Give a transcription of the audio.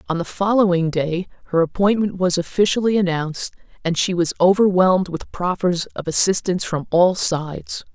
On the following day, her appointment was officially announced, and she was overwhelmed with proffers of assistance from all sides.